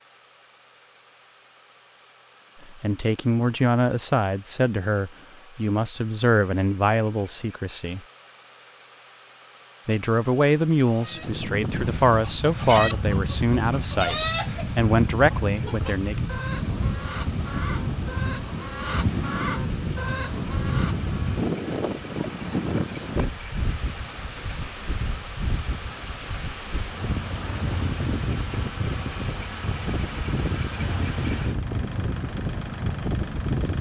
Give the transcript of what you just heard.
and taking Morgiana aside, said to her, "You must observe an inviolable secrecy." They drove away the mules, who strayed through the forest so far that they were soon out of sight, and went directly with their naked